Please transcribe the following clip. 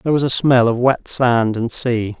There was a smell of wet sand and sea.